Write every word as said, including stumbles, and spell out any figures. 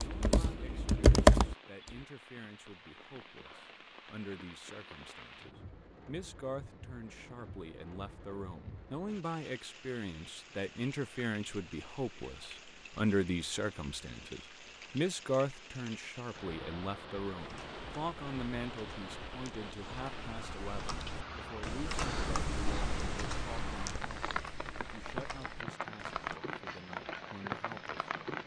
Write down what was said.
that interference would be hopeless under these circumstances. Miss Garth turned sharply and left the room, knowing by experience that interference would be hopeless under these circumstances. Miss Garth turned sharply and left the room. The clock on the mantelpiece pointed to half past eleven before Lucy began to walk into the clock on. You shut out this task force for the night, going to help us.